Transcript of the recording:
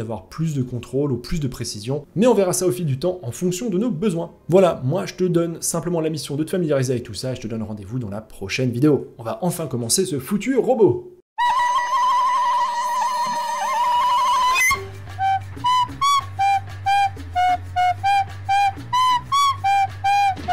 d'avoir plus de contrôle ou plus de précision, mais on verra ça au fil du temps en fonction de nos besoins. Voilà, moi je te donne simplement la mission de te familiariser avec tout ça et je te donne rendez-vous dans la prochaine vidéo. On va enfin commencer ce foutu robot.